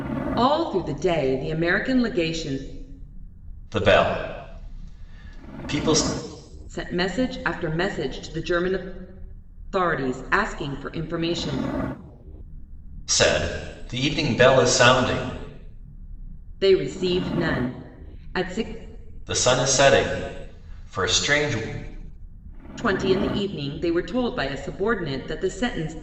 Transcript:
All through the day, the American legation... The bell. People sent message after message to the German authorities asking for information. Said, the evening bell is sounding. They received none. At 6... The sun is setting. For a strange... 20 in the evening, they were told by a subordinate that the sentence